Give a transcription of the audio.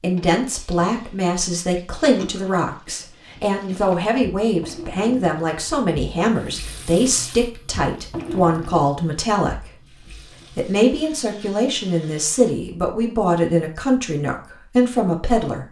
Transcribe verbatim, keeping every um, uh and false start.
In dense black masses, they cling to the rocks, and though heavy waves bang them like so many hammers, they stick tight, one called metallic. It may be in circulation in this city, but we bought it in a country nook and from a peddler.